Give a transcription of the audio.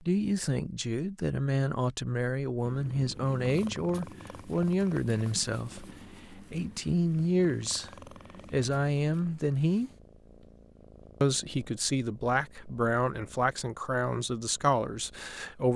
Do you think, Jude, that a man ought to marry a woman his own age or one younger than himself? 18 years. As I am than he? He could see the black, brown, and flaxen crowns of the scholars over